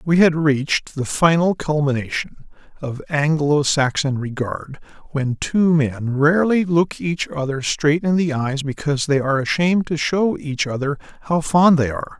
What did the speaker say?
We had reached the final culmination of Anglo-Saxon regard, when two men rarely look each other straight in the eyes because they are ashamed to show each other how fond they are.